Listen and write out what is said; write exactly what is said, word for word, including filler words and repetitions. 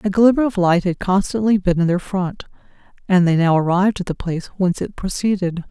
A glimmer of light had constantly been in their front, and they now arrived at the place whence it proceeded.